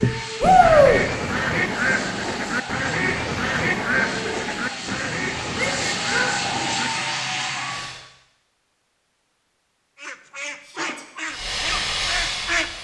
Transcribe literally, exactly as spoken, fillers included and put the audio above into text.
(no speech)